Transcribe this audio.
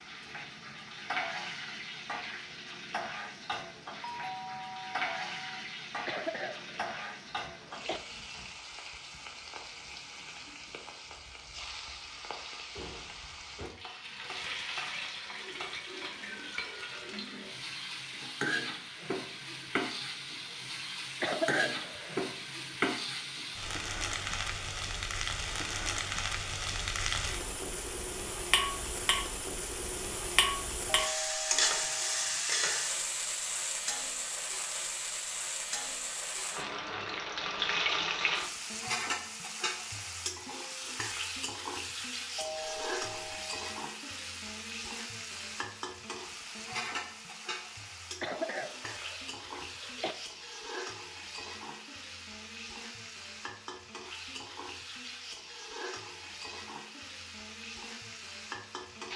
(no speech)